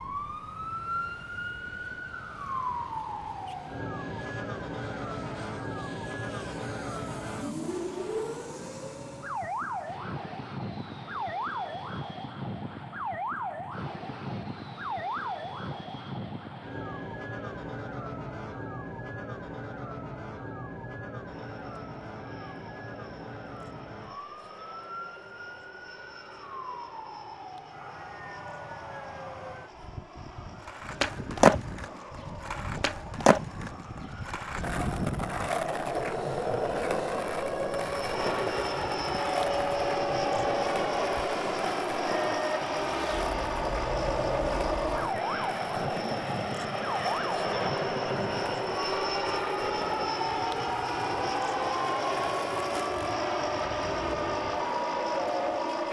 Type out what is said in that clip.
(no speech)